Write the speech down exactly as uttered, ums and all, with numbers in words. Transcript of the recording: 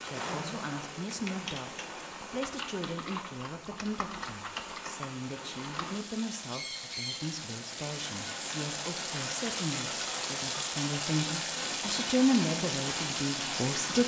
He had also asked Miss Murdoch to place the children in care of the conductor, saying that she would meet them herself at the Huggins-Bay station. Yes, of course, certainly, said Missus Pendleton, as she turned and led the way to the big four-seater